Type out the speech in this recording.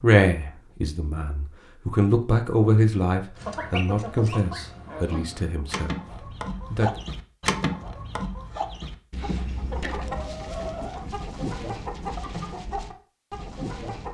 Rare is the man who can look back over his life and not confess, at least to himself, that